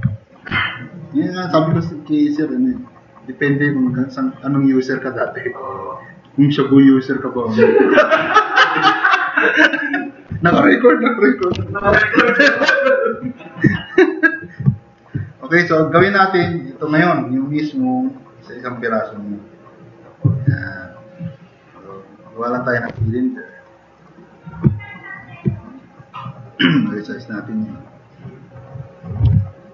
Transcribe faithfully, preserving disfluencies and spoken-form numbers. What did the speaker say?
Yun nga sabi ko kay Sir, ano, depende kung san, anong user ka dati. Kung Shabu user ka ba? Naka-record, naka-record. Naka-record. Okay, so gawin natin ito ngayon, yung mismo sa isang piraso mo. Yan. So, wala tayo ng cylinder. Resize natin yun.